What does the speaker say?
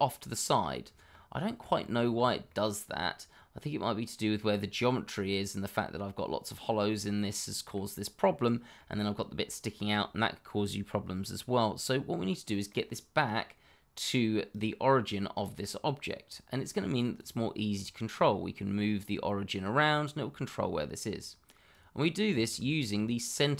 off to the side. I don't quite know why it does that. I think it might be to do with where the geometry is, and the fact that I've got lots of hollows in this has caused this problem, and then I've got the bit sticking out, and that could cause you problems as well. So what we need to do is get this back to the origin of this object, and it's going to mean that it's more easy to control. We can move the origin around and it will control where this is. And we do this using the center